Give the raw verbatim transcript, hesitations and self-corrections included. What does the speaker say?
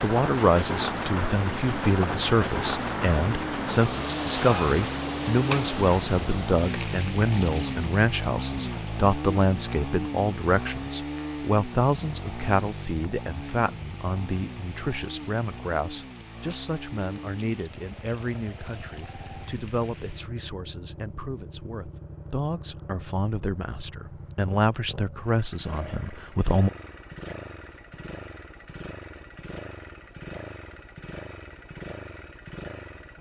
The water rises to within a few feet of the surface, and, since its discovery, numerous wells have been dug and windmills and ranch houses dot the landscape in all directions, while thousands of cattle feed and fatten on the nutritious rammet grass. Just such men are needed in every new country to develop its resources and prove its worth. Dogs are fond of their master and lavish their caresses on him with almost